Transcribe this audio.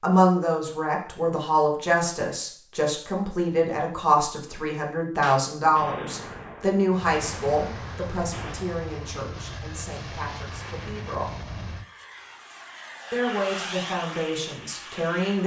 Among those wrecked were the Hall of Justice, just completed at a cost of $300,000, the new high school, the Presbyterian Church, and St. Patrick's Cathedral. Their way to the foundations, carrying